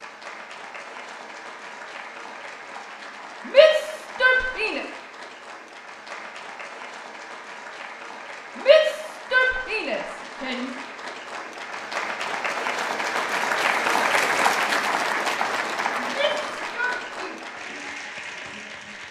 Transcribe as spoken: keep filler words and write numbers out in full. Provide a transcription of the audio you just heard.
Mister Peanut. Mister Peanut, can you?